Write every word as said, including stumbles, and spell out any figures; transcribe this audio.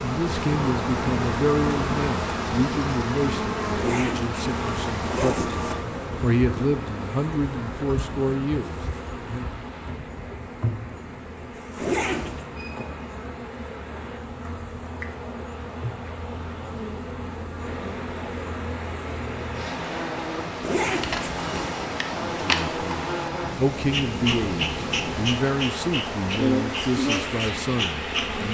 This king has become a very old man, weeping with nursing for age and sickness and decrepitude, for he hath lived an hundred and fourscore years. O King of the age, in very sooth we know this is thy son,